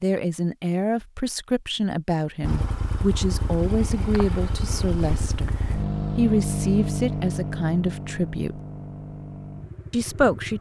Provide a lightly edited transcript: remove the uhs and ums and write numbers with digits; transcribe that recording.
There is an air of prescription about him, which is always agreeable to Sir Leicester. He receives it as a kind of tribute. She spoke. She